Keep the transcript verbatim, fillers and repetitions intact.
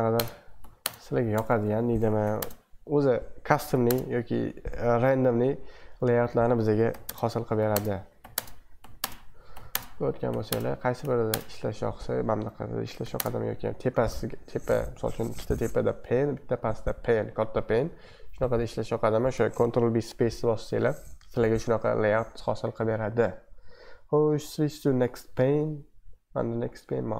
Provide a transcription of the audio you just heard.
Sizlarga yoqadigan deydimi, o'zi customly yoki randomly layoutlarni bizga hosil qilib beradi. Ko'rgan bo'lsanglar, qaysi birida ishlash yoqsa, mana bunaqa ishlash yoqadimi yoki tepasiga, tepa, misol uchun ikkita tepada pen, bitta pastda pen, katta pen, shunaqada ishlash yoqadimi, o'sha control B space bossanglar, sizlarga shunaqa layout hosil qilib beradi. Xo'sh, switch to next pane. Mana next pane ma